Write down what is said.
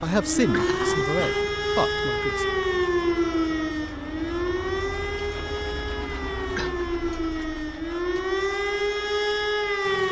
I have sinned, Silver Ale, but, my good sir,